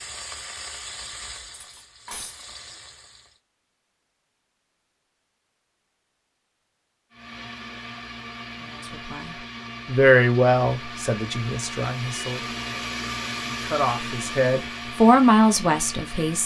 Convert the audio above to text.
Very well, said the genius, drawing his sword. Cut off his head. 4 miles west of Hays